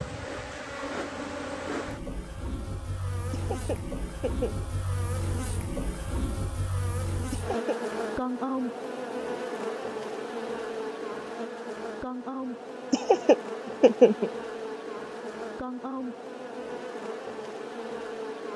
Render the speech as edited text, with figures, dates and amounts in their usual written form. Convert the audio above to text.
Con ong. Con ong. Con ong.